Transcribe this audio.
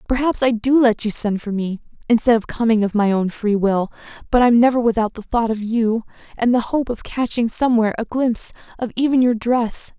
Perhaps I do let you send for me, instead of coming of my own free will, but I'm never without the thought of you, and the hope of catching somewhere a glimpse of even your dress